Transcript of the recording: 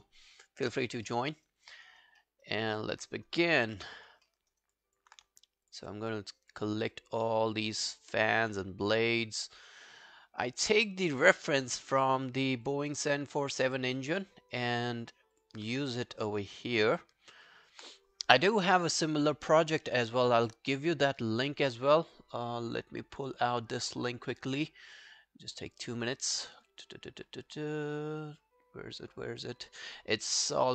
feel free to join. And let's begin. So I'm going to collect all these fans and blades. I take the reference from the Boeing 747 engine and use it over here. I do have a similar project as well. I'll give you that link as well. Let me pull out this link quickly. Just take 2 minutes. Where is it? It's all